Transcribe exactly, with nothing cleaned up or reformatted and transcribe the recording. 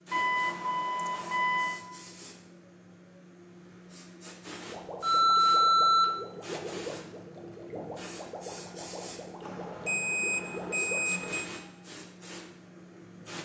(no speech)